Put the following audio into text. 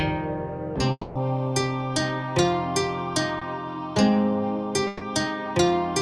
(no speech)